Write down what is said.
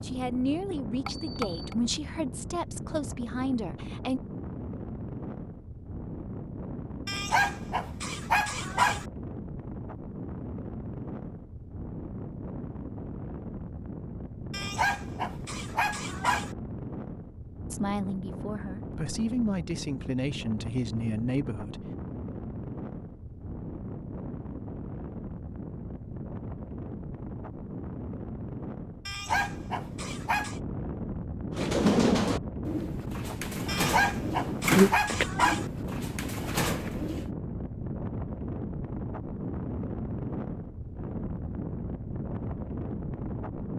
She had nearly reached the gate when she heard steps close behind her, and smiling before her. Perceiving my disinclination to his near neighborhood,